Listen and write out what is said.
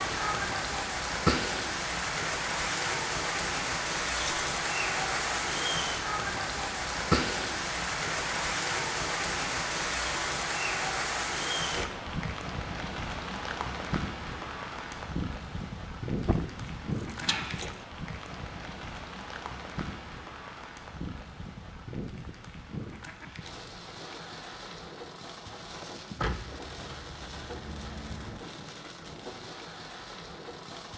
(no speech)